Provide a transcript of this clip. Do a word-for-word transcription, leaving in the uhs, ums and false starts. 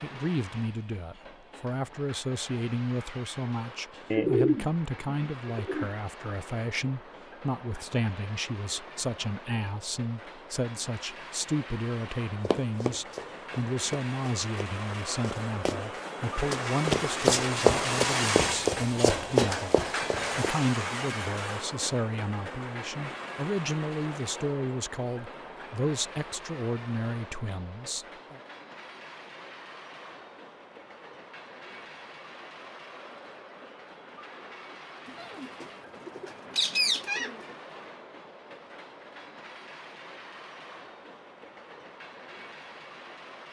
It grieved me to do it, for after associating with her so much, I had come to kind of like her after a fashion, notwithstanding she was such an ass and said such stupid, irritating things, and was so nauseatingly sentimental. I pulled one of the stories out by the roots and left the other, a kind of literary cesarean operation. Originally, the story was called Those Extraordinary Twins.